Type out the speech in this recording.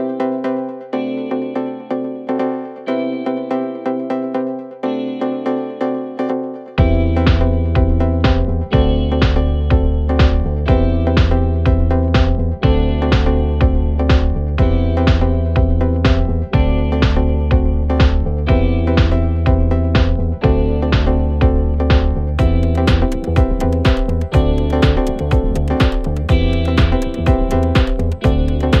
(no speech)